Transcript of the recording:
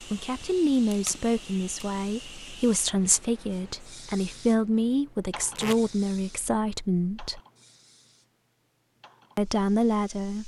When Captain Nemo spoke in this way, he was transfigured, and he filled me with extraordinary excitement. I went down the ladder,